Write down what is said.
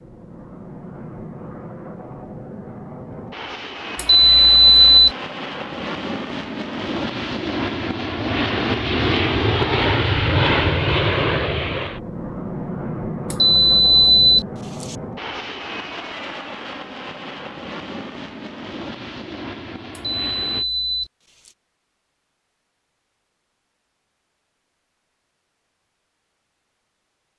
(no speech)